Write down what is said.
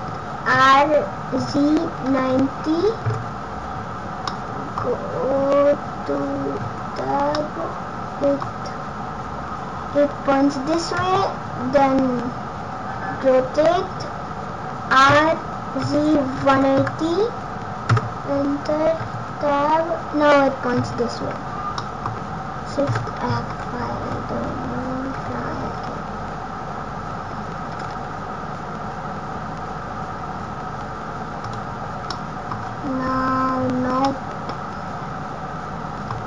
RZ90, go to the it points this way, then rotate. RZ180, enter, tab, now it points this way. Shift F5, I don't know, try again. Now, no.